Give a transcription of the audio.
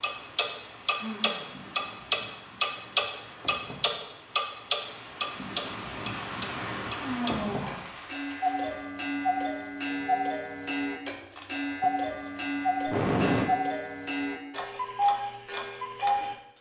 (no speech)